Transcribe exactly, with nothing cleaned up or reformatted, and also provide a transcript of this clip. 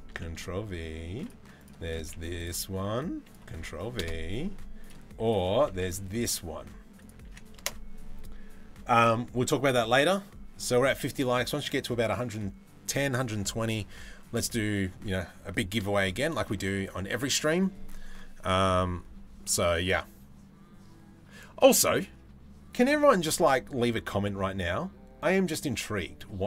Control V. There's this one. Control V. Or there's this one. Um, we'll talk about that later. So we're at fifty likes. Once you get to about one hundred ten, one hundred twenty, let's do, you know, a big giveaway again, like we do on every stream. Um, so yeah. Also, can everyone just like leave a comment right now? I am just intrigued.